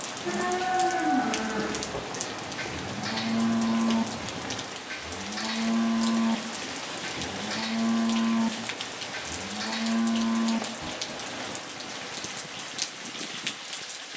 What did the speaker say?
(no speech)